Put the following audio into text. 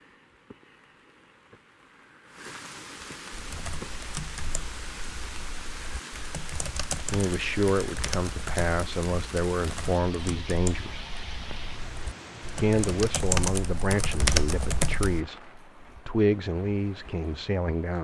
He was sure it would come to pass unless they were informed of these dangers. He began to whistle among the branches and nip at the trees. Twigs and leaves came sailing down.